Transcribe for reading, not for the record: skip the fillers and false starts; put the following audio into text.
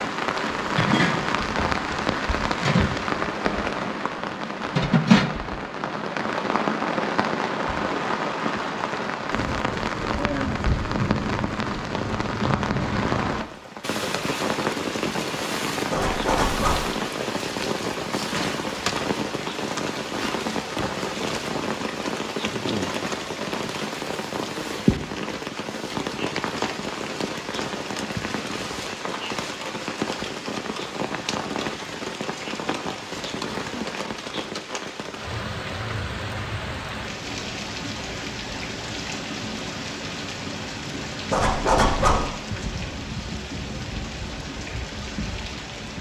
(no speech)